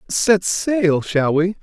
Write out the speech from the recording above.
set sail, shall we?